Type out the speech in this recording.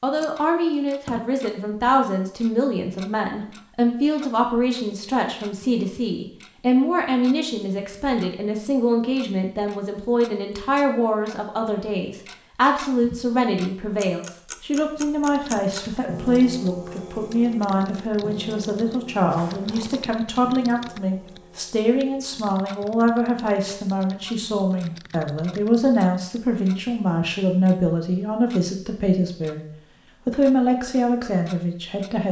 Although army units had risen from thousands to millions of men, and fields of operations stretched from sea to sea, and more ammunition is expended in a single engagement than was employed in entire wars of other days, absolute serenity prevails. She looked into my face with that pleased look that put me in mind of her when she was a little child and used to come toddling up to me, staring and smiling all over her face the moment she saw me. There was announced the Provincial Marshal of Nobility on a visit to Petersburg, with whom Alexey Alexandrovitch had to have